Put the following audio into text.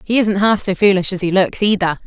He isn't half so foolish as he looks either.